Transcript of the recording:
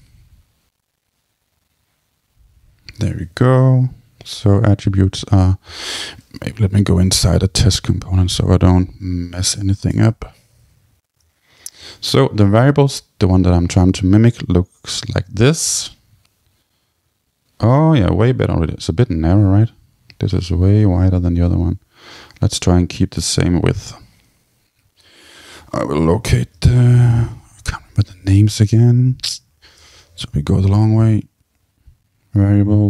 There we go. So attributes are, maybe let me go inside a test component so I don't mess anything up. So the variables, the one that I'm trying to mimic, looks like this. Oh yeah, way better already. It's a bit narrow, right? This is way wider than the other one. Let's try and keep the same width. I will locate I can't remember the names again. So we go the long way. Variable